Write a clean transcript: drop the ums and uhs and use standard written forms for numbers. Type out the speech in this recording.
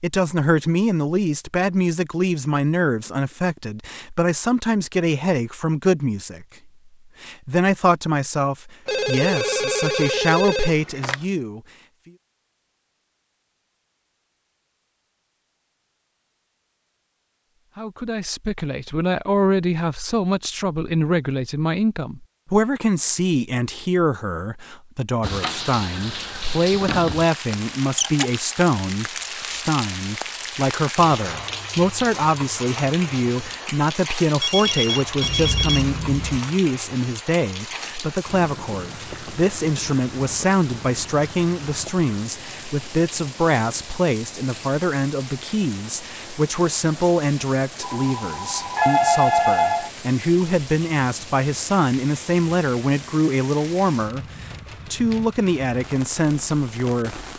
It doesn't hurt me in the least. Bad music leaves my nerves unaffected, but I sometimes get a headache from good music. Then I thought to myself, yes, such a shallow pate as you How could I speculate when I already have so much trouble in regulating my income? Whoever can see and hear her, the daughter of Stein, play without laughing must be a stone, Stein, like her father. Mozart obviously had in view not the pianoforte, which was just coming into use in his day, but the clavichord. This instrument was sounded by striking the strings with bits of brass placed in the farther end of the keys, which were simple and direct levers, in Salzburg, and who had been asked by his son in the same letter when it grew a little warmer to look in the attic and send some of your